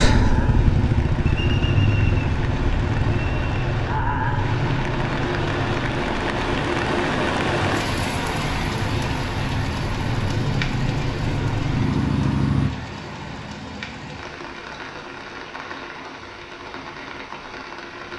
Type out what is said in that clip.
(no speech)